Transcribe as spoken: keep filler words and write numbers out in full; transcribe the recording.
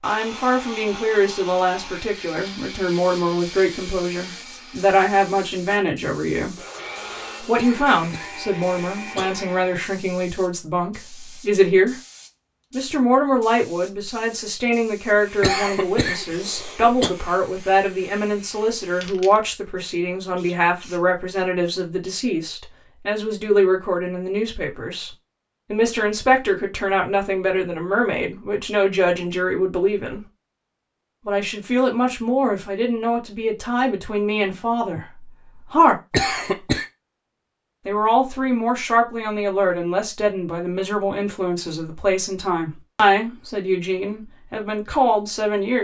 "I'm far from being clear as to the last particular," returned Mortimer, with great composure. "That I have much advantage over you." "What you found?" said Mortimer, glancing rather shrinkingly towards the bunk. "Is it here?" Mister Mortimer Lightwood, besides sustaining the character of one of the witnesses, doubled the part with that of the eminent solicitor who watched the proceedings on behalf of the representatives of the deceased, as was duly recorded in the newspapers. And Mister Inspector could turn out nothing better than a mermaid, which no judge and jury would believe in. "But I should feel it much more if I didn't know it to be a tie between me and Father. Hark!" They were all three more sharply on the alert and less deadened by the miserable influences of the place and time. "I," said Eugene, "have been called seven years.